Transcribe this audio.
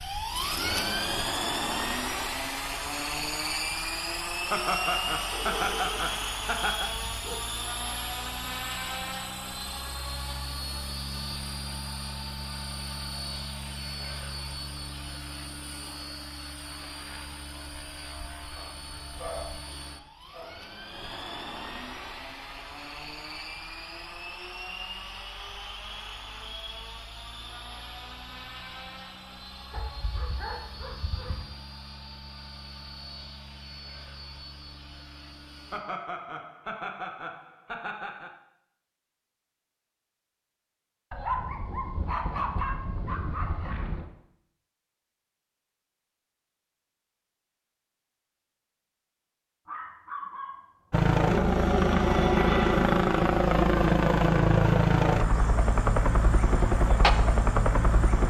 (no speech)